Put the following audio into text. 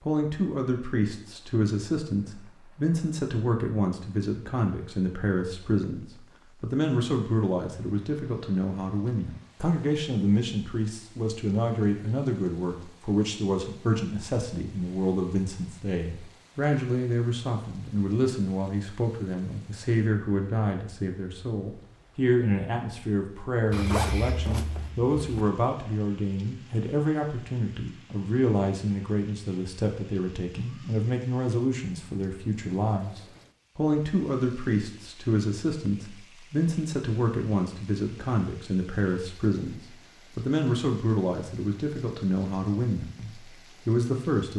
Calling 2 other priests to his assistance, Vincent set to work at once to visit the convicts in the Paris prisons, but the men were so brutalized that it was difficult to know how to win them. The congregation of the mission priests was to inaugurate another good work for which there was an urgent necessity in the world of Vincent's day. Gradually they were softened and would listen while he spoke to them of the Savior who had died to save their soul. Here, in an atmosphere of prayer and recollection, those who were about to be ordained had every opportunity of realizing the greatness of the step that they were taking and of making resolutions for their future lives. Calling 2 other priests to his assistance, Vincent set to work at once to visit the convicts in the Paris prisons, but the men were so brutalized that it was difficult to know how to win them. It was the first